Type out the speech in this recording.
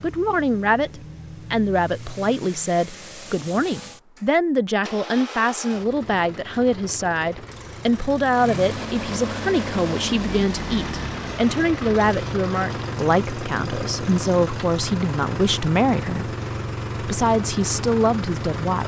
"Good morning, Rabbit." And the Rabbit politely said, "Good morning." Then the Jackal unfastened the little bag that hung at his side, and pulled out of it a piece of honeycomb which he began to eat. And turning to the Rabbit, he remarked, "I like the Countess, and so of course he did not wish to marry her. Besides, he still loved his dead wife.